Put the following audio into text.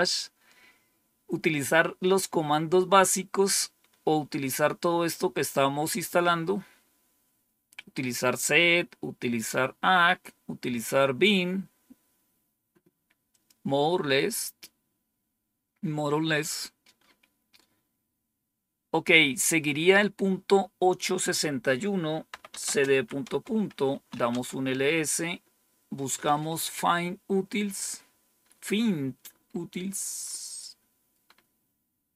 utilizar los comandos básicos o utilizar todo esto que estamos instalando, utilizar set, utilizar act, utilizar bin, more or less. Ok, seguiría el punto 861 cd punto, damos un ls, buscamos find utils,